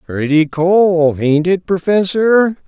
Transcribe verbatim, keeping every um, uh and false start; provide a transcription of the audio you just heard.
Pretty cool, ain't it, Professor?